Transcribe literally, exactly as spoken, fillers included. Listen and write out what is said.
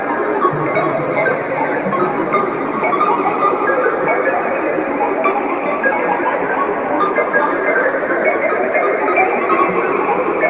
(no speech)